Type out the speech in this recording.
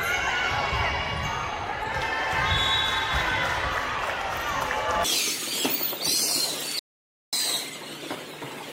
(no speech)